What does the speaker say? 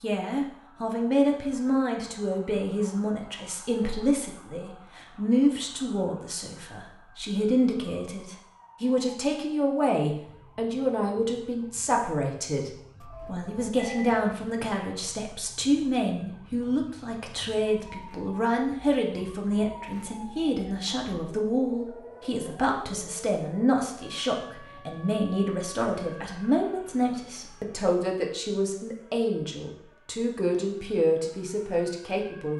Pierre, having made up his mind to obey his monitress implicitly, moved toward the sofa she had indicated. He would have taken you away, and you and I would have been separated. While he was getting down from the carriage steps, 2 men who looked like tradespeople ran hurriedly from the entrance and hid in the shadow of the wall. He is about to sustain a nasty shock and may need a restorative at a moment's notice. I told her that she was an angel, too good and pure to be supposed capable